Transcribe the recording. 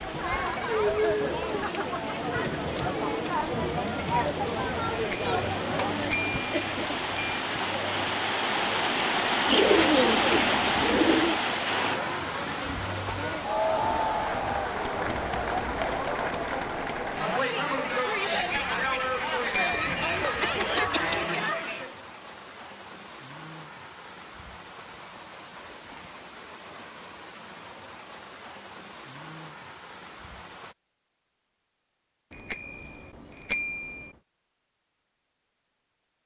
(no speech)